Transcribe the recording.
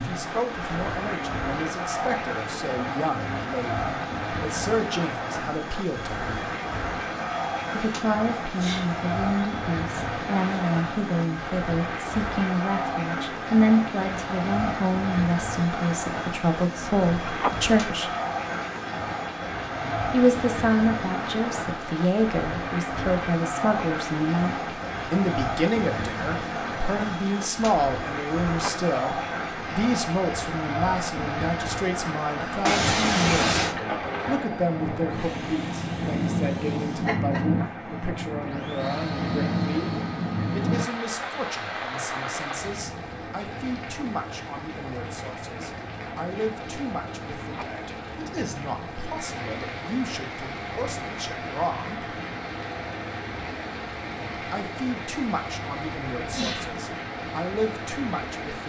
He spoke with more energy than was expected of so young a lady, but Sir James had appealed to her. With a cry of pain like a wounded beast, Anna ran hither and thither, seeking a refuge, and then fled to the one home and resting place of the troubled soul, the church. He was the son of that Joseph the Jaeger who was killed by the smugglers in the night. In the beginning of dinner, the party being small and the room still, these motes from the Massian magistrate's mind found two nurses. Look at them with their hooked beaks, Maggie said, getting into the buggy, her picture under her arm in great glee. It is a misfortune in some senses. I feed too much on the inward sources. I live too much with the dead. It is not possible that you should think horsemanship wrong. I feed too much on the inward sources. I live too much with the